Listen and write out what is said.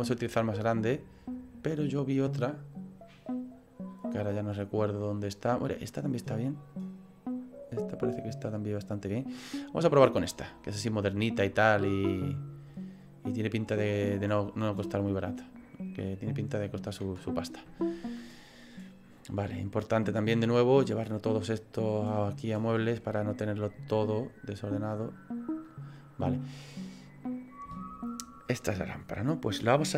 Vamos a utilizar más grande, pero yo vi otra que ahora ya no recuerdo dónde está. Bueno, esta también está bien. Esta parece que está también bastante bien. Vamos a probar con esta, que es así modernita y tal, y tiene pinta de no costar muy barata, que tiene pinta de costar su pasta. Vale, importante también de nuevo llevarnos todos estos aquí a muebles para no tenerlo todo desordenado. Vale. Esta es la lámpara, ¿no? Pues la vamos a